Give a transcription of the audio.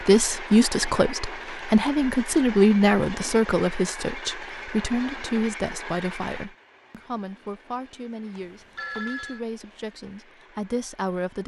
This Eustace closed, and having considerably narrowed the circle of his search, returned to his desk by the fire. Common for far too many years for me to raise objections at this hour of the day.